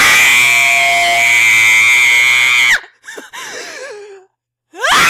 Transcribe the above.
(no speech)